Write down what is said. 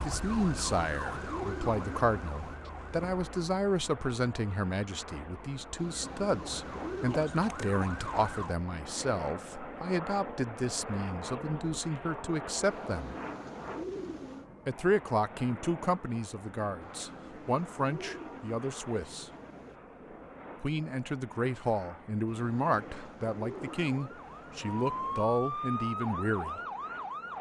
"This means, sire," replied the cardinal, "that I was desirous of presenting Her Majesty with these 2 studs, and that not daring to offer them myself, I adopted this means of inducing her to accept them." At 3 o'clock came 2 companies of the guards, one French, the other Swiss. Queen entered the great hall, and it was remarked that, like the king, she looked dull and even weary.